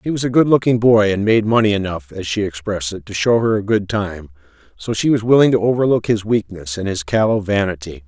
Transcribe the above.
He was a good-looking boy and made money enough, as she expressed it, to show her a good time, so she was willing to overlook his weakness and his callow vanity.